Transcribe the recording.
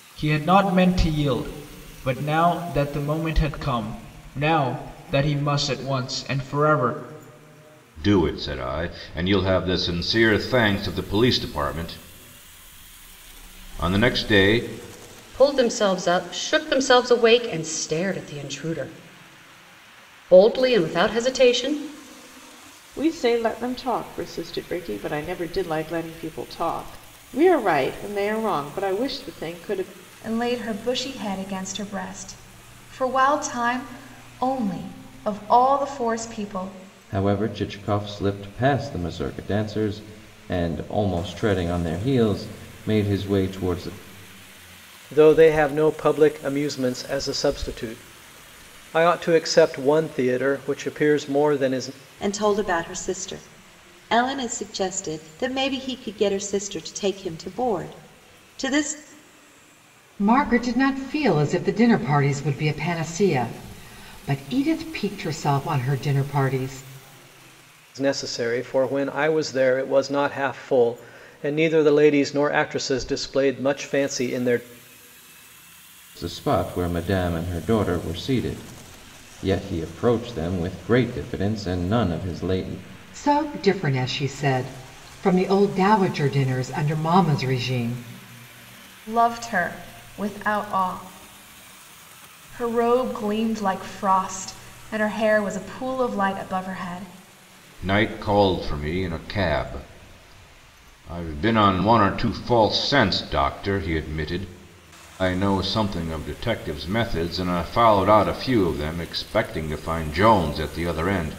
He had not meant to yield, but now that the moment had come, now that he must at once and forever. "Do it," said I, "and you'll have the sincere thanks of the police department." On the next day, pulled themselves up, shook themselves awake, and stared at the intruder. Boldly and without hesitation. "We say let them talk," persisted Ricky, "but I never did like letting people talk. We are right and they are wrong, but I wish the thing could have..." And laid her bushy head against her breast. For a wild time, only, of all the forest people. However, Chichikov slipped past the mazurka dancers, and, almost treading on their heels, made his way towards the... Though they have no public amusements as a substitute, I ought to accept one theater which appears more than is... And told about her sister. Ellen had suggested that maybe he could get her sister to take him to board. To this... Margaret did not feel as if the dinner parties would be a panacea, but Edith piqued herself on her dinner parties. Necessary, for when I was there it was not half full, and neither the ladies nor actresses displayed much fancy in their... The spot where Madame and her daughter were seated. Yet he approached them with great diffidence and none of his lady. So different, as she said, from the old dowager dinners under Mamma's regime. Loved her without awe. Her robe gleamed like frost, and her hair was a pool of light above her head. Night called for me in a cab. "I've been on 1 or 2 false scents, Doctor," he admitted. "I know something of detectives' methods, and I followed out a few of them, expecting to find Jones at the other end.